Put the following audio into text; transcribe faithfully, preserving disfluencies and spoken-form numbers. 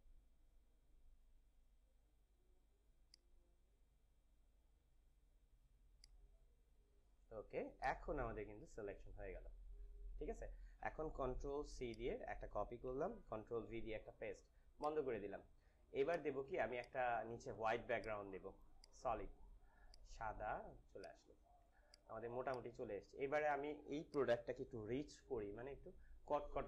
ওকে, এখন আমাদের কিন্তু সিলেকশন হয়ে গেল। ঠিক আছে, এখন কন্ট্রোল সি দিয়ে একটা কপি করলাম, কন্ট্রোল ভি দিয়ে একটা পেস্ট, বন্ধ করে দিলাম। এবার দেব কি, আমি একটা নিচে হোয়াইট ব্যাকগ্রাউন্ড দেব, সলিড সাদা চলে আসলো, আমাদের মোটামুটি চলে এসছে। এবারে আমি এই প্রোডাক্টটাকে একটু রিচ করি, মানে একটু কটকট